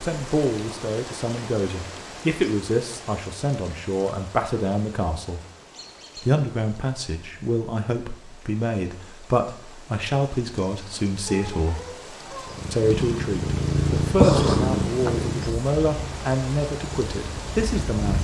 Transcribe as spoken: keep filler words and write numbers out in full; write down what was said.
Send balls though to summon Goja. If it resists, I shall send on shore and batter down the castle. The underground passage will, I hope, be made, but I shall, please God, soon see it all. Sorry to retreat. But first to mount the walls of the Dormola, and never to quit it. This is the man